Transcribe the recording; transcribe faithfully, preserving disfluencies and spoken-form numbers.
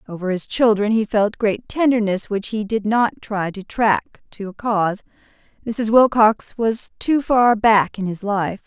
Over his children he felt great tenderness, which he did not try to track to a cause. Missus Wilcox was too far back in his life.